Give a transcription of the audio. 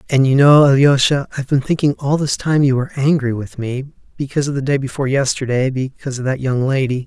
And you know, Alyosha, I've been thinking all this time you were angry with me because of the day before yesterday, because of that young lady.